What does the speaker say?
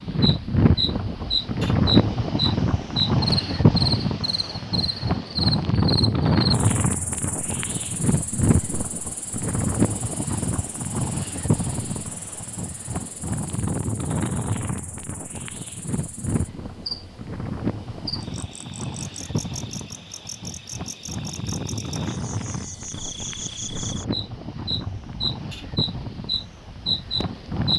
(no speech)